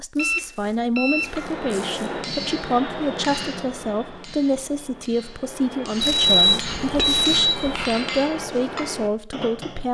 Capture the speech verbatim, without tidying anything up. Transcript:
asked Missus Vine a moment's preparation, but she promptly adjusted herself to the necessity of proceeding on her journey, and her decision confirmed Dora's vague resolve to go to Paris